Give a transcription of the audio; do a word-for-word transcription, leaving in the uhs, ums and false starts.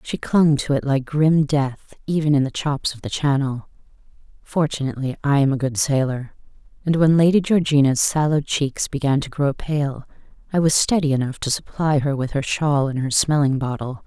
She clung to it like grim death, even in the chops of the channel. Fortunately, I am a good sailor, and when Lady Georgina's sallow cheeks began to grow pale, I was steady enough to supply her with her shawl and her smelling bottle.